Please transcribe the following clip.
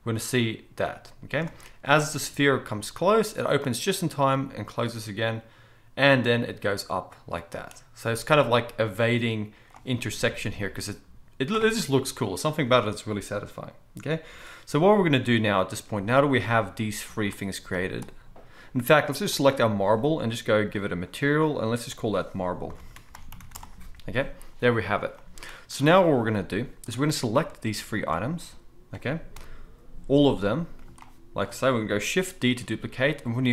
We're going to see that, okay? As the sphere comes close, it opens just in time and closes again, and then it goes up like that. So it's kind of like evading intersection here because it just looks cool. Something about it that's really satisfying, okay? So what we're going to do now at this point, now that we have these three things created, in fact, let's just select our marble and just go give it a material, and let's just call that marble. Okay, there we have it. So now what we're going to do is we're going to select these three items, okay? All of them. Like so, we can go Shift D to duplicate, and we're going to